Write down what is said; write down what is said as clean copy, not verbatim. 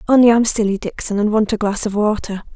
Only I'm silly, Dixon, and want a glass of water.